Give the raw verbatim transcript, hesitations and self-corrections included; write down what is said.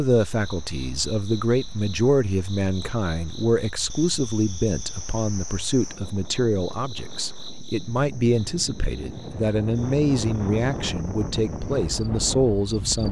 The faculties of the great majority of mankind were exclusively bent upon the pursuit of material objects, it might be anticipated that an amazing reaction would take place in the souls of some